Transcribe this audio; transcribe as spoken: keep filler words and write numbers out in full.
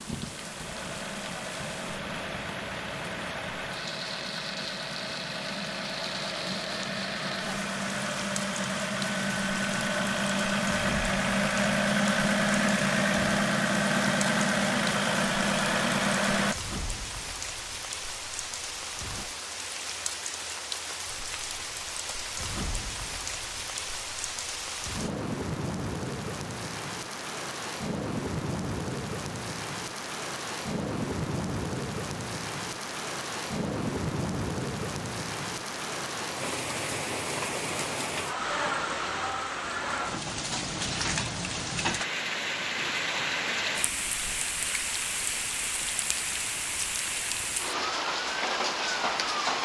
(no speech)